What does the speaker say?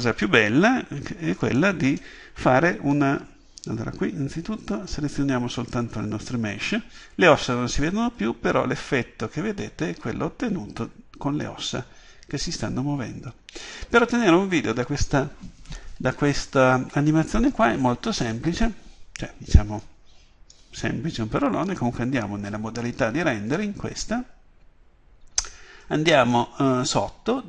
La cosa più bella è quella di fare una... Allora, qui innanzitutto selezioniamo soltanto le nostre mesh. Le ossa non si vedono più, però l'effetto che vedete è quello ottenuto con le ossa che si stanno muovendo. Per ottenere un video da questa animazione qua è molto semplice, cioè diciamo semplice un parolone. Comunque andiamo nella modalità di rendering, questa, andiamo sotto